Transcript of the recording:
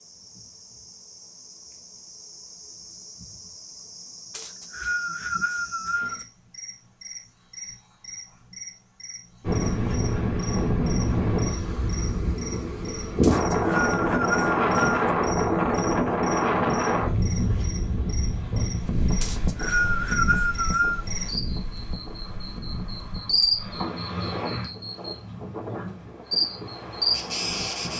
(no speech)